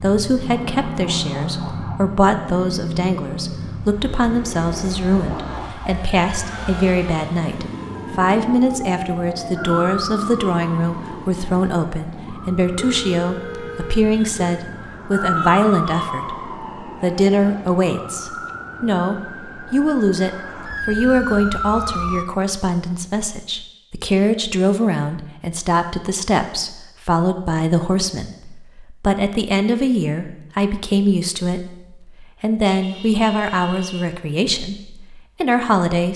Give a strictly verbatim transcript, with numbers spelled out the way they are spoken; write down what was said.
Those who had kept their shares, or bought those of danglers, looked upon themselves as ruined, and passed a very bad night. Five minutes afterwards the doors of the drawing-room were thrown open, and Bertuccio, appearing, said, with a violent effort, "The dinner awaits." "No, you will lose it, for you are going to alter your correspondent's message." The carriage drove around and stopped at the steps, followed by the horsemen. But at the end of a year, I became used to it, and then we have our hours of recreation and our holidays.